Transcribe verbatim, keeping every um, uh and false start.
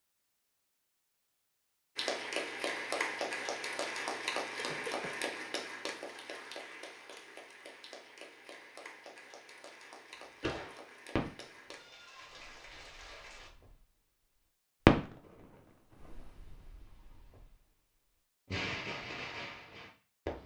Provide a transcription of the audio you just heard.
(no speech)